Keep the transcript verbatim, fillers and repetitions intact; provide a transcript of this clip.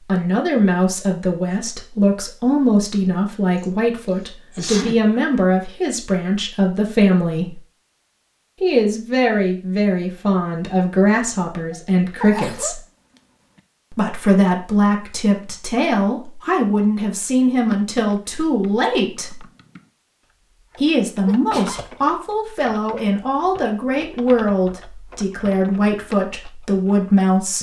Another mouse of the West looks almost enough like Whitefoot to be a member of his branch of the family. He is very, very fond of grasshoppers and crickets. But for that black-tipped tail, I wouldn't have seen him until too late. He is the most awful fellow in all the great world, declared Whitefoot, the wood mouse.